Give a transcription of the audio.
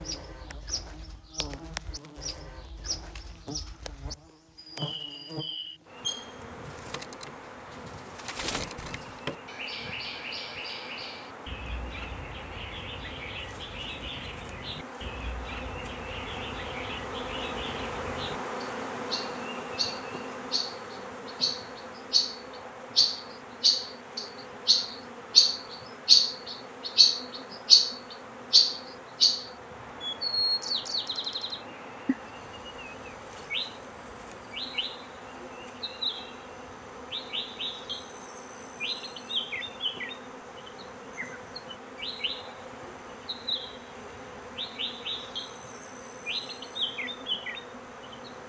(no speech)